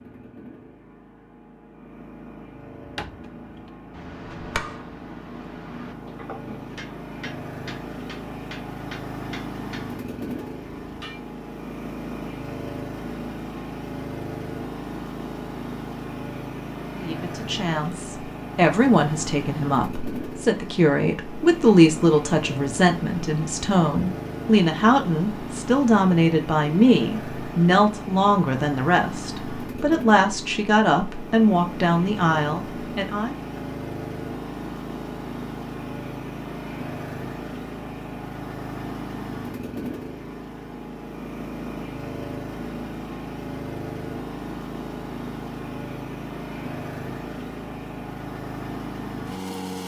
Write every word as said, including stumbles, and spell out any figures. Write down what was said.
Chance. Everyone has taken him up, said the curate, with the least little touch of resentment in his tone. Lena Houghton, still dominated by me, knelt longer than the rest, but at last she got up and walked down the aisle, and I...